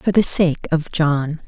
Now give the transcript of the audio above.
for the sake of John.